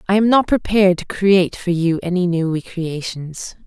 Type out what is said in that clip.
I am not prepared to create for you any new recreations.